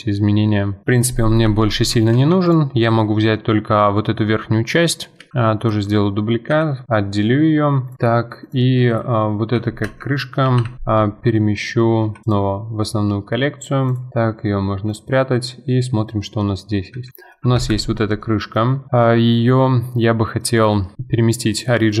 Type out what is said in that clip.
изменения. В принципе, он мне больше сильно не нужен. Я могу взять только вот эту верхнюю часть. Тоже сделаю дубликат, отделю ее. Так, и вот это как крышка перемещу снова в основную коллекцию. Так, ее можно спрятать и смотрим, что у нас здесь есть. У нас есть вот эта крышка. Ее я бы хотел переместить Origin